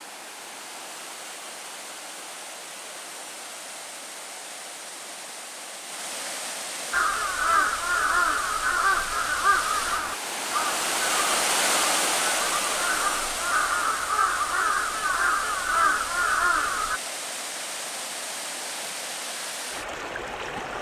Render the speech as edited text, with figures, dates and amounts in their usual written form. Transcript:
(no speech)